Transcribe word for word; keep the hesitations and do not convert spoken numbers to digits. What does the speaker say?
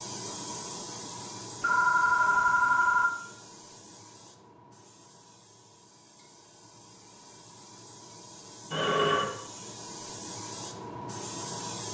(no speech)